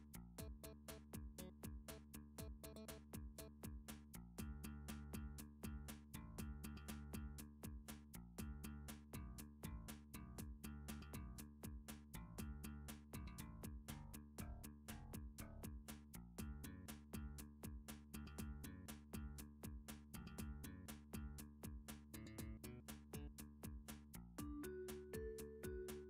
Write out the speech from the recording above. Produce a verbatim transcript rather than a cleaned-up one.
(no speech)